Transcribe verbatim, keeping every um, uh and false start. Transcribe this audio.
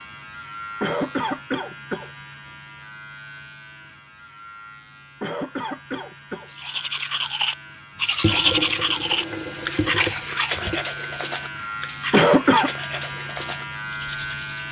(no speech)